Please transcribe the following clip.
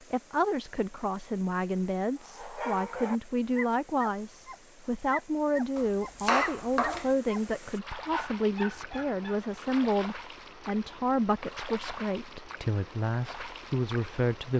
If others could cross in wagon beds, why couldn't we do likewise? Without more ado, all the old clothing that could possibly be spared was assembled, and tar buckets were scraped, till at last it was referred to the